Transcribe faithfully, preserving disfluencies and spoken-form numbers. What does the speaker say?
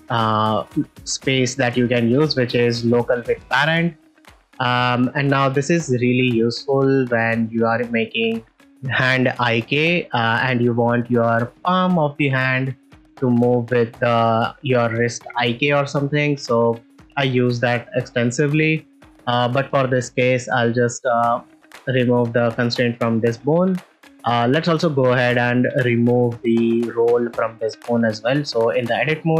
uh, space that you can use, which is local with parent. Um, and now this is really useful when you are making hand I K uh, and you want your palm of the hand to move with uh, your wrist I K or something. So I use that extensively, uh, but for this case I'll just uh, remove the constraint from this bone. Uh, let's also go ahead and remove the roll from this bone as well. So in the edit mode,